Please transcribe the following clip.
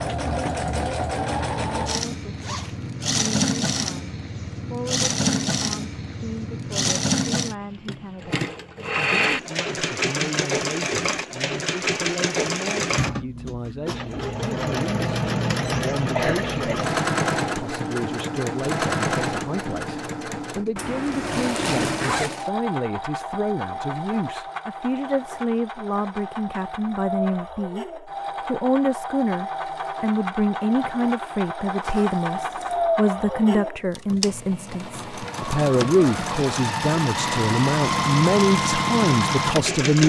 And again the clinch until finally it is thrown out of use. A fugitive slave law-breaking captain by the name of B, who owned a schooner and would bring any kind of freight that would pay the most, was the conductor in this instance. A pair of roof causes damage to an amount many times the cost of a new